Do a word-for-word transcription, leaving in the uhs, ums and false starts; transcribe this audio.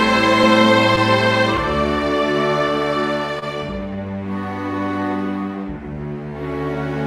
(no speech)